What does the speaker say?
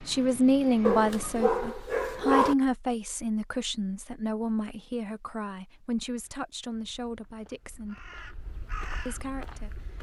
She was kneeling by the sofa, hiding her face in the cushions that no one might hear her cry, when she was touched on the shoulder by Dixon. His character